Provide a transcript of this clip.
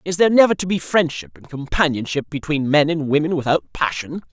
Is there never to be friendship and companionship between men and women without passion?